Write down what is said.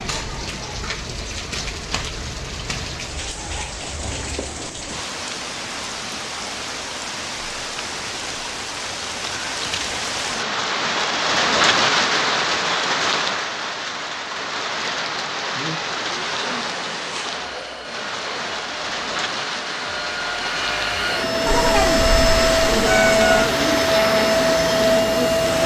(no speech)